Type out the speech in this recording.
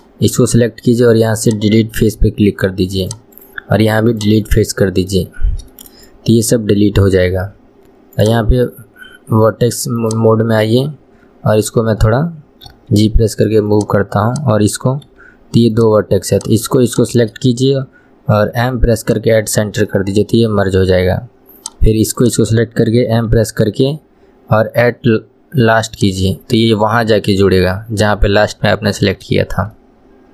इसको सिलेक्ट कीजिए और यहाँ से डिलीट फेस पे क्लिक कर दीजिए और यहाँ भी डिलीट फेस कर दीजिए, तो ये सब डिलीट हो जाएगा। यहाँ पे वर्टेक्स मोड में आइए और इसको मैं थोड़ा जी प्रेस करके मूव करता हूँ और इसको, तो ये 2 वर्टेक्स है, तो इसको सिलेक्ट कीजिए और एम प्रेस करके ऐड सेंटर कर दीजिए, तो ये मर्ज हो जाएगा। फिर इसको सिलेक्ट करके एम प्रेस करके और ऐड लास्ट कीजिए, तो ये वहाँ जाके जुड़ेगा जहाँ पे लास्ट में आपने सेलेक्ट किया था।